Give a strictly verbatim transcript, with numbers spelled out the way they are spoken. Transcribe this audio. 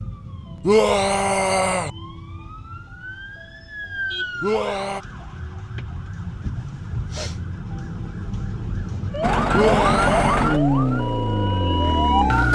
Ah! Ah! Ah!